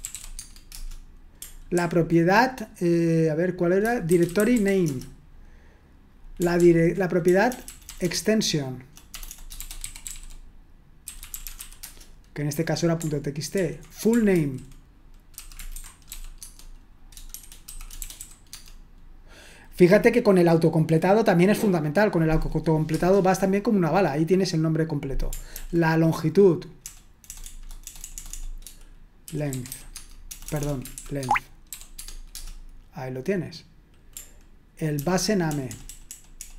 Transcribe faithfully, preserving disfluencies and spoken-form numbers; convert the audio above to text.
La propiedad, eh, a ver, ¿cuál era? Directory name. La, dire la propiedad extension, que en este caso era .txt. Full name. Fíjate que con el autocompletado también es fundamental. Con el autocompletado vas también como una bala. Ahí tienes el nombre completo. La longitud. Length. Perdón, length. Ahí lo tienes. El base name.